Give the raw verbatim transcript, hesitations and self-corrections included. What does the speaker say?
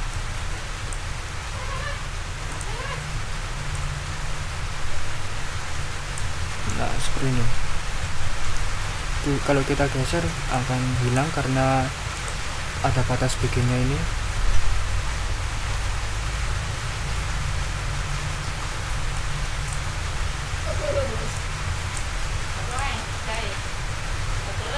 Nah, seperti ini. Kalau kita geser akan hilang karena ada batas bikinnya ini.